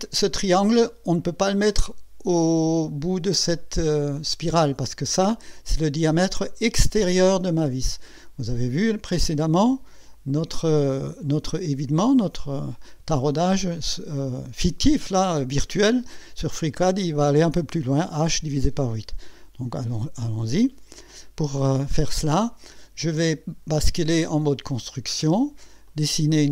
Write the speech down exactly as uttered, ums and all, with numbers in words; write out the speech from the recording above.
ce triangle, on ne peut pas le mettre au bout de cette euh, spirale, parce que ça, c'est le diamètre extérieur de ma vis. Vous avez vu précédemment, notre, euh, notre évidement, notre euh, taraudage euh, fictif, là, virtuel, sur FreeCAD, il va aller un peu plus loin, h divisé par huit. Donc allons, allons-y. Pour euh, faire cela, je vais basculer en mode construction, dessiner une